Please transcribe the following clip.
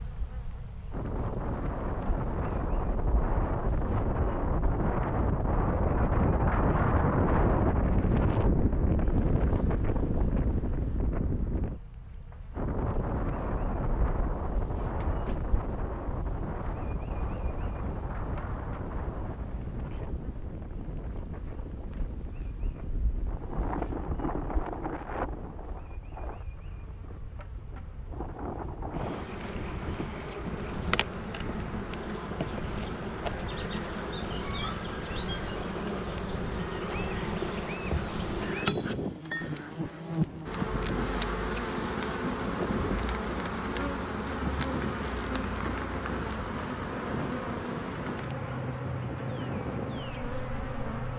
(no speech)